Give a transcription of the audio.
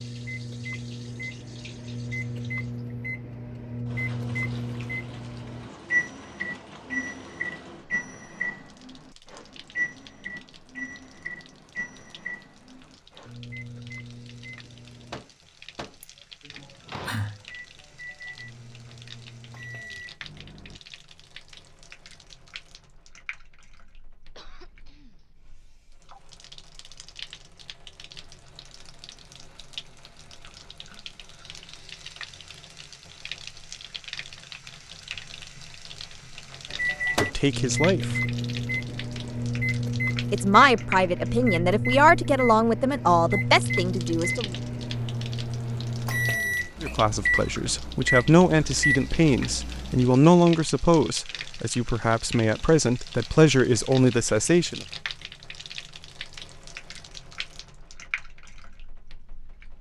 Take his life. It's my private opinion that if we are to get along with them at all, the best thing to do is to... Your class of pleasures, which have no antecedent pains, and you will no longer suppose, as you perhaps may at present, that pleasure is only the cessation of